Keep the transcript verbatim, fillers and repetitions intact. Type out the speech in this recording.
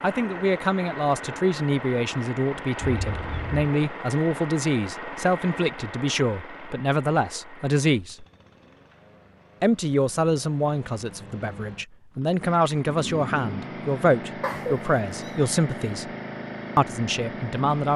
I think that we are coming at last to treat inebriation as it ought to be treated, namely as an awful disease, self-inflicted to be sure, but nevertheless a disease. Empty your cellars and wine closets of the beverage, and then come out and give us your hand, your vote, your prayers, your sympathies, partisanship, and demand that our